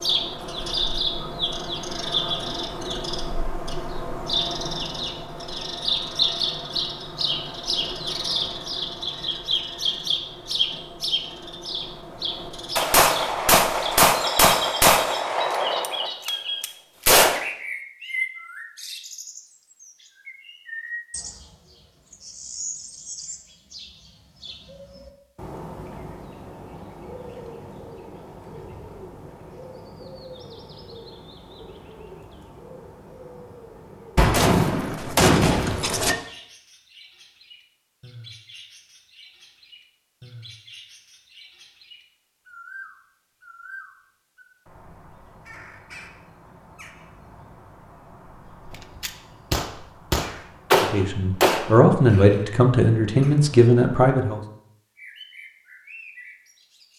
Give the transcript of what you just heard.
Are often invited to come to entertainments given at private houses.